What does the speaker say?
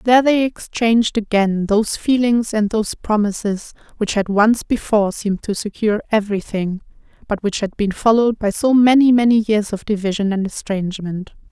There they exchanged again those feelings and those promises which had once before seemed to secure everything, but which had been followed by so many years of division and estrangement.